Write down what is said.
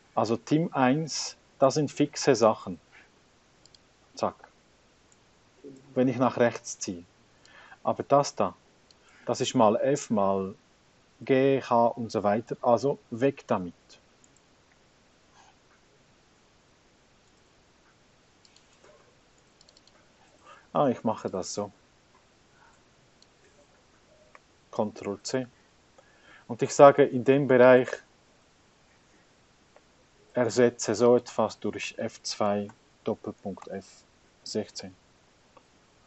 Also Team 1, das sind fixe Sachen. Zack. Wenn ich nach rechts ziehe. Aber das da, das ist mal F, mal G, H und so weiter. Also weg damit. Ich mache das so. Ctrl C. Und ich sage in dem Bereich, ersetze so etwas durch F2 Doppelpunkt F16.